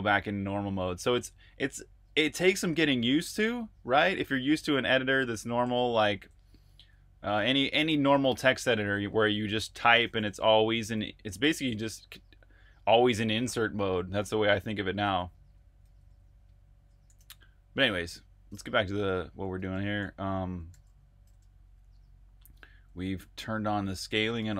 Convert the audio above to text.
back in normal mode. So it takes some getting used to, right? If you're used to an editor that's normal, like any normal text editor where you just type and it's basically just always in insert mode. That's the way I think of it now. But anyways, let's get back to what we're doing here. We've turned on the scaling and